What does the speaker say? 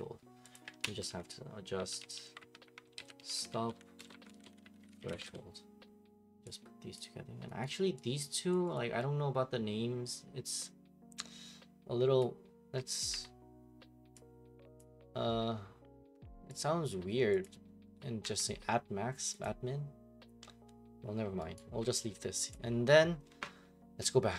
You just have to adjust stop threshold. Just put these together. And actually these two, like, I don't know about the names. It's a little, it sounds weird and just say @max admin. Well, never mind, we'll just leave this and then let's go back.